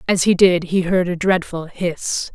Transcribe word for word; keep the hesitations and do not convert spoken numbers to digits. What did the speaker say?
As he did, he heard a dreadful hiss.